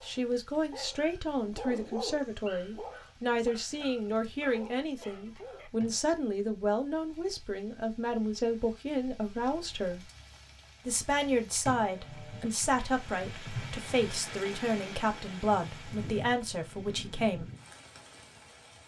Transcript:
She was going straight on through the conservatory, neither seeing nor hearing anything, when suddenly the well-known whispering of Mademoiselle Bourienne aroused her. The Spaniard sighed, and sat upright, to face the returning Captain Blood with the answer for which he came.